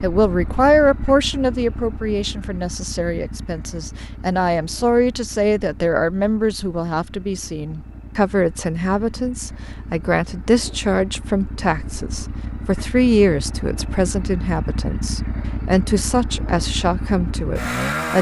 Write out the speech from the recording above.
It will require a portion of the appropriation for necessary expenses, and I am sorry to say that there are members who will have to be seen. Cover its inhabitants, I grant a discharge from taxes for 3 years to its present inhabitants, and to such as shall come to it,